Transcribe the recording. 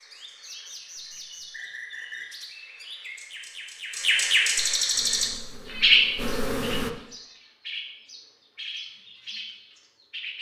(no speech)